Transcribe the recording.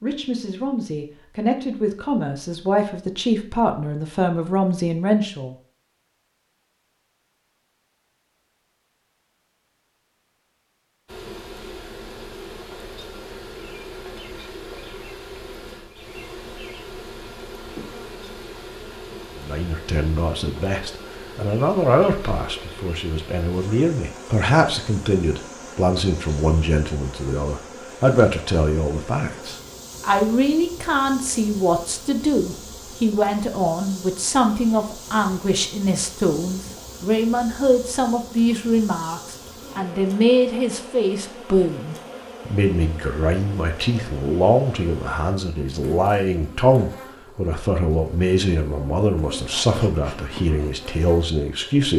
Rich Mrs. Romsey connected with commerce as wife of the chief partner in the firm of Romsey and Renshaw. Mine turned knots at best, and another hour passed before she was anywhere near me. Perhaps, I continued, glancing from one gentleman to the other, I'd better tell you all the facts. I really can't see what's to do, he went on with something of anguish in his tones. Raymond heard some of these remarks, and they made his face burn. It made me grind my teeth and long to get my hands on his lying tongue, when I thought of what Maisie and my mother must have suffered after hearing his tales and excuses.